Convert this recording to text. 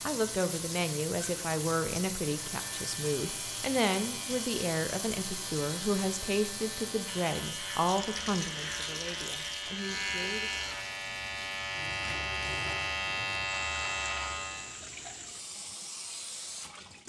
I looked over the menu as if I were in a pretty captious mood, and then, with the air of an epicure who has tasted to the dregs all the condiments of Arabia, and whose food